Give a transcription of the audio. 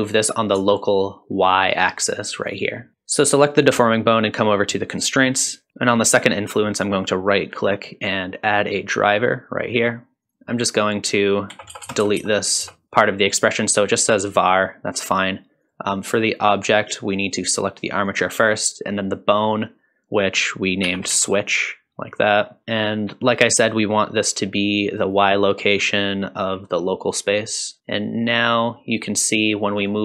move this on the local y-axis right here. So select the deforming bone and come over to the constraints. And on the second influence, I'm going to right-click and add a driver right here. I'm just going to delete this part of the expression so it just says var. That's fine. For the object, we need to select the armature first, and then the bone, which we named switch, like that. And like I said, we want this to be the y location of the local space. And now you can see when we move